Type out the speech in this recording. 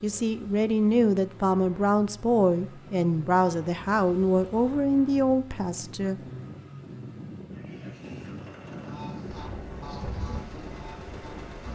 You see, Reddy knew that Farmer Brown's boy and Bowser the Hound were over in the old pasture.